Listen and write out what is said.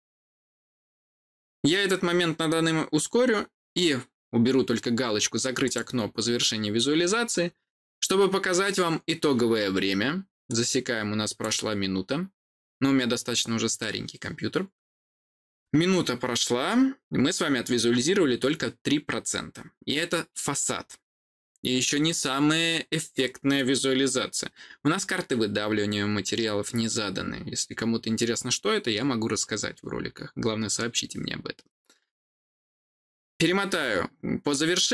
Я этот момент на данный момент ускорю и уберу только галочку «Закрыть окно по завершении визуализации», чтобы показать вам итоговое время. Засекаем, у нас прошла минута. Но у меня достаточно уже старенький компьютер. Минута прошла, и мы с вами отвизуализировали только 3%. И это фасад. И еще не самая эффектная визуализация. У нас карты выдавливания материалов не заданы. Если кому-то интересно, что это, я могу рассказать в роликах. Главное, сообщите мне об этом. Перемотаю по завершению.